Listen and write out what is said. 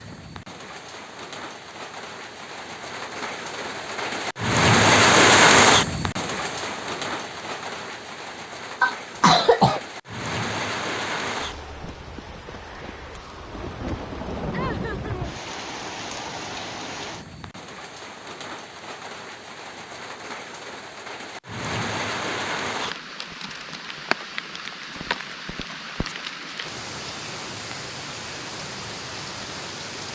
(no speech)